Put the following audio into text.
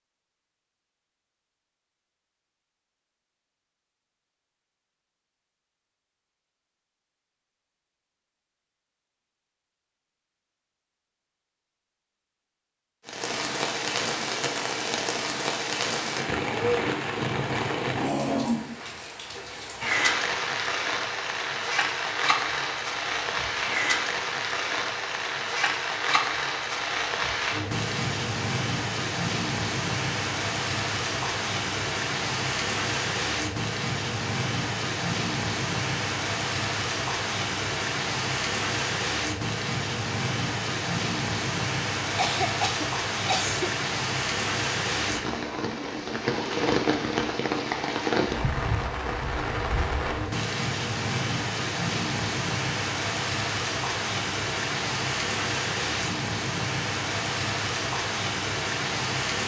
(no speech)